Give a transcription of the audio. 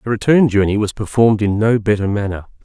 The return journey was performed in no better manner.